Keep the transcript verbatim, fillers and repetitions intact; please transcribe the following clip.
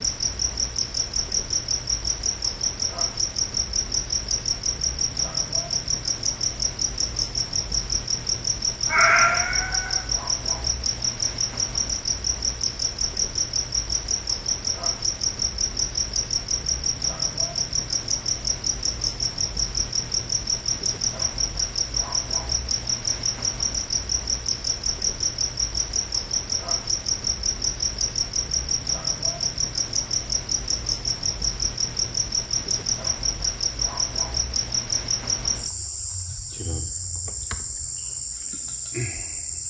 Ciao.